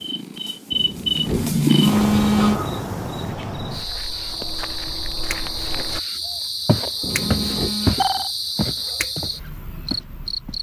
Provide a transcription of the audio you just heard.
(no speech)